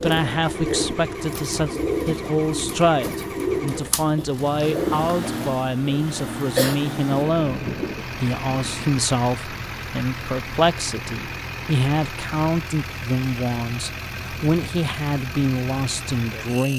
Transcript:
but I have expected to set it all straight and to find a way out by means of resignation alone, he asked himself in perplexity. He had counted them once, when he had been lost in dreams.